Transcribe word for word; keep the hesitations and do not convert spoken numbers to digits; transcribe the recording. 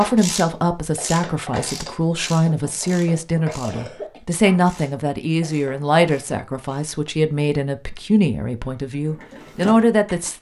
offered himself up as a sacrifice at the cruel shrine of a serious dinner party, to say nothing of that easier and lighter sacrifice which he had made in a pecuniary point of view, in order that this